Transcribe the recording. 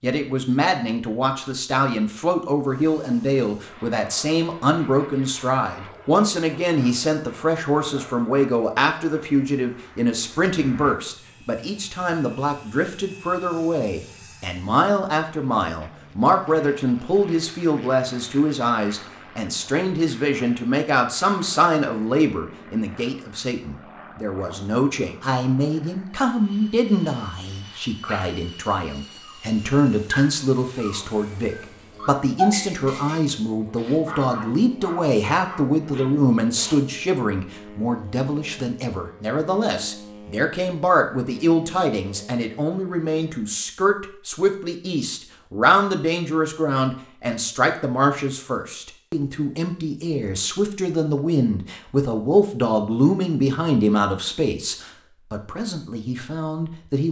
Yet it was maddening to watch the stallion float over hill and dale with that same unbroken stride. Once and again he sent the fresh horses from Wago after the fugitive in a sprinting burst, but each time the black drifted further away, and mile after mile Mark Retherton pulled his field glasses to his eyes and strained his vision to make out some sign of labor in the gait of Satan. There was no change. "I made him come, didn't I?" she cried in triumph, and turned a tense little face toward Vic. But the instant her eyes moved, the wolf dog leaped away half the width of the room and stood shivering, more devilish than ever. Nevertheless, there came Bart with the ill tidings, and it only remained to skirt swiftly east, round the dangerous ground, and strike the marshes first. Through empty air, swifter than the wind, with a wolf dog looming behind him out of space. But presently he found that he